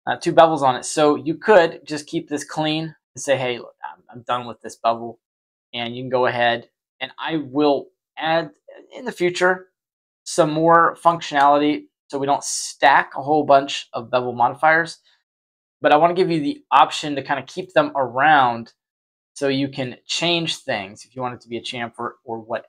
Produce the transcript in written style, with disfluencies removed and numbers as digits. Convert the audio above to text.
2 bevels on it. So you could just keep this clean and say, hey, look, I'm done with this bevel. And you can go ahead, and I will add in the future some more functionality so we don't stack a whole bunch of bevel modifiers. But I want to give you the option to kind of keep them around so you can change things if you want it to be a chamfer or whatever.